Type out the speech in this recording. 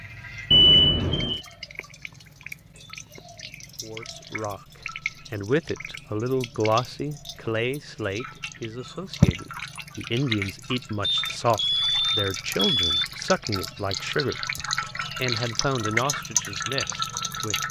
quartz rock, and with it a little glossy clay slate is associated. The Indians eat much salt, their children sucking it like sugar, and had found an ostrich's nest with